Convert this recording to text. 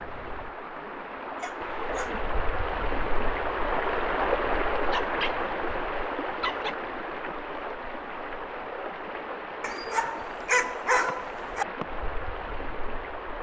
(no speech)